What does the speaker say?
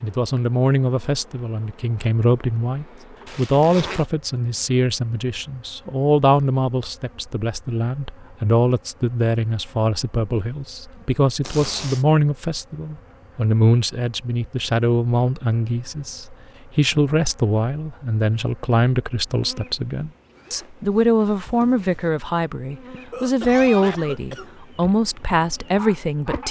And it was on the morning of a festival, and the king came robed in white, with all his prophets and his seers and magicians, all down the marble steps to bless the land, and all that stood therein as far as the purple hills, because it was the morning of festival. On the moon's edge beneath the shadow of Mount Angises, he shall rest a while, and then shall climb the crystal steps again. The widow of a former vicar of Highbury was a very old lady, almost past everything but